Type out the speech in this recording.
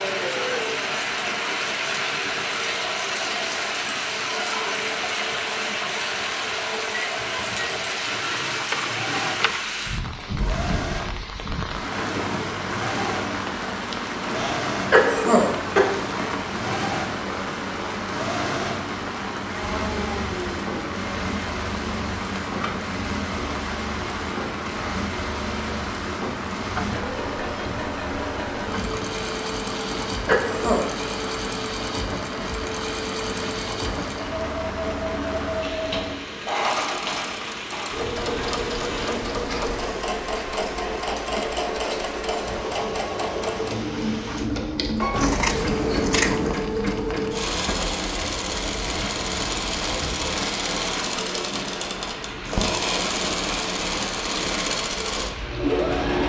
(no speech)